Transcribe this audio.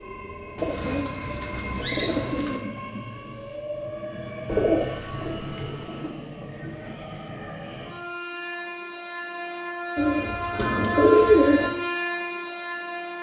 (no speech)